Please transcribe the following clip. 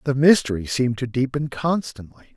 The mystery seemed to deepen constantly.